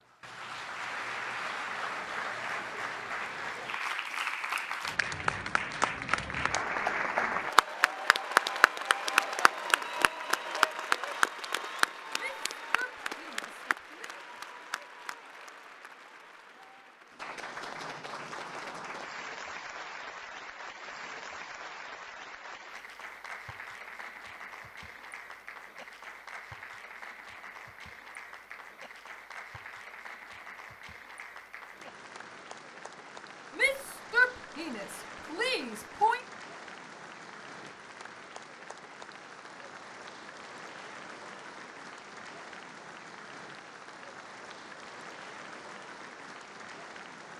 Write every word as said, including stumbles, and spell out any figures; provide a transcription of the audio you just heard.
Penis, please point.